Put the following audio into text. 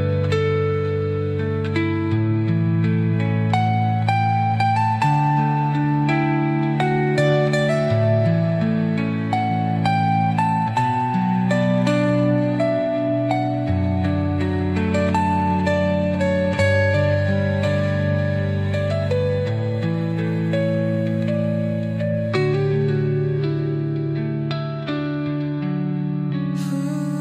(no speech)